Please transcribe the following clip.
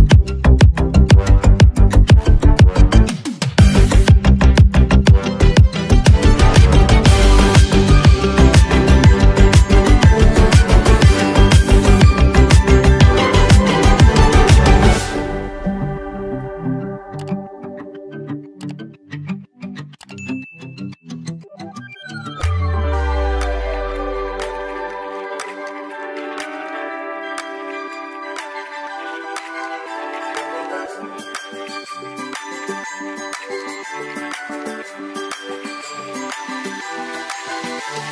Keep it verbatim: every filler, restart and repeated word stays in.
(no speech)